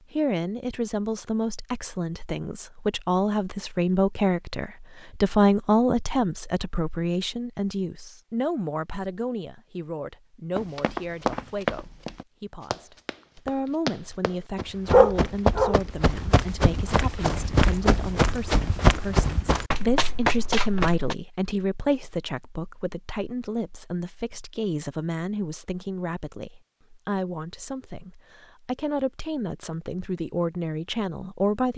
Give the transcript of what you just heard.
Herein it resembles the most excellent things, which all have this rainbow character, defying all attempts at appropriation and use. "No more Patagonia," he roared. "No more Tierra del Fuego." He paused. There are moments when the affections rule and absorb the man, and make his happiness dependent on the person or persons. This interested him mightily, and he replaced the checkbook with the tightened lips and the fixed gaze of a man who was thinking rapidly. "I want something. I cannot obtain that something through the ordinary channel, or by